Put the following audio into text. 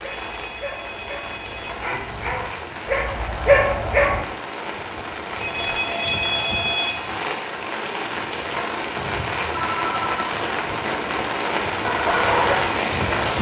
(no speech)